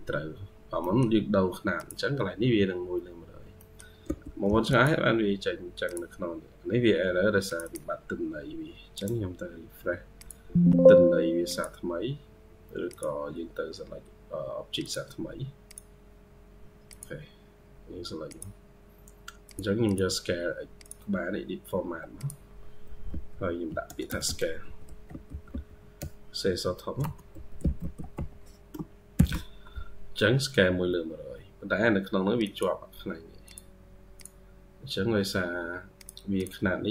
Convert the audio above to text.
trời và muốn việc đầu nản chẳng có lại ní về đằng ngồi lên mà rồi một cái anh vì chẳng được non lấy việc ở đây sao bị bắt tình này vì chẳng nhầm tới fresh tình này vì sao mấy rồi có những từ sẽ lại object sao mấy ok những sẽ lại chẳng nhầm cho scale bạn này đi format rồi nhầm đặt bị thắt scale sẽ so thống chẳng scale mùi lửa mà rồi đã được non nói bị chọt này chẳng người xa việc nạn